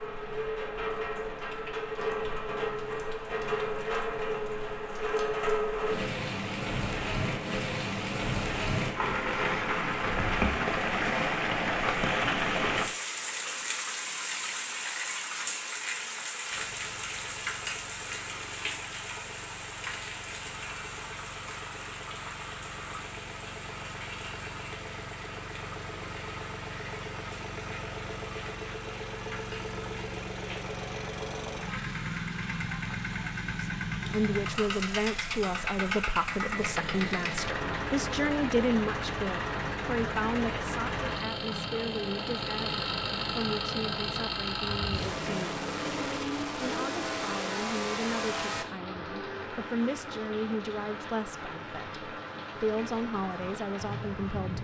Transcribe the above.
and which was advanced to us out of the pocket of the second master. This journey did him much good, for he found that the softer atmosphere relieved his asthma, from which he had been suffering for nearly 18 months. In August following he made another trip to Ireland, but from this journey he derived less benefit. Bill's on holidays I was often compelled to